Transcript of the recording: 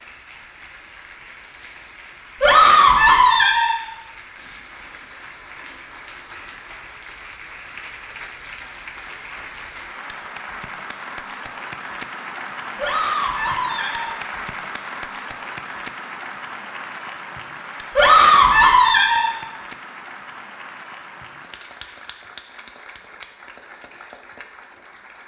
(no speech)